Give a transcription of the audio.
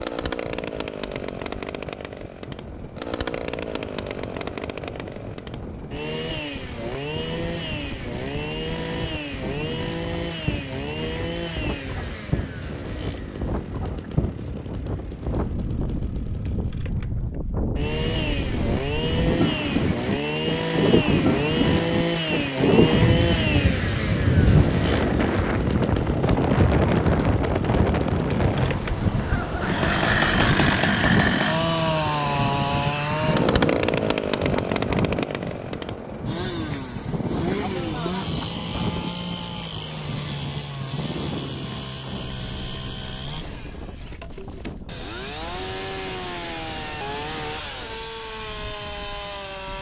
(no speech)